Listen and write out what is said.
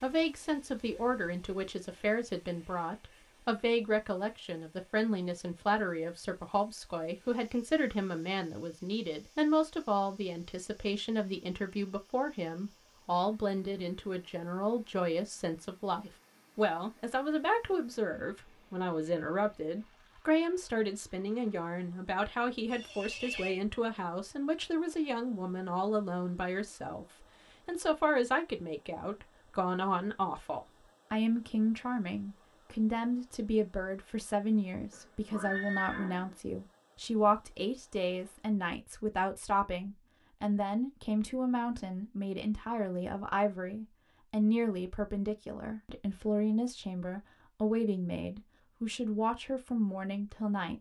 a vague sense of the order into which his affairs had been brought, a vague recollection of the friendliness and flattery of Serpuhovskoy, who had considered him a man that was needed, and most of all the anticipation of the interview before him, all blended into a general joyous sense of life. Well, as I was about to observe, when I was interrupted, Graham started spinning a yarn about how he had forced his way into a house in which there was a young woman all alone by herself, and so far as I could make out, gone on awful. I am King Charming, condemned to be a bird for 7 years, because I will not renounce you. She walked 8 days and nights without stopping, and then came to a mountain made entirely of ivory, and nearly perpendicular, in Florina's chamber a waiting maid, who should watch her from morning till night.